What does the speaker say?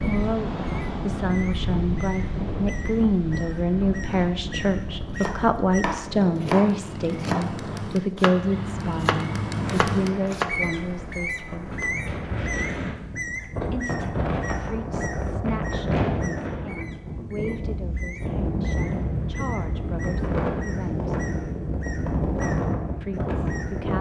Although the sun was shining brightly, and it gleamed over a new parish church of cut white stone, very stately, with a gilded spire, with windows wondrously spoke. Instantly, Creech snatched it from his hand, waved it over his head, shouting, "Charge, brothers!" He went. Priests, who